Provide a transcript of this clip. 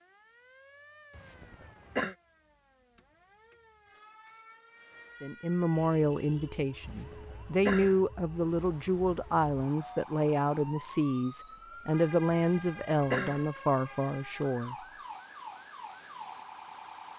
An immemorial invitation. They knew of the little jeweled islands that lay out in the seas, and of the lands of eld on the far, far shore.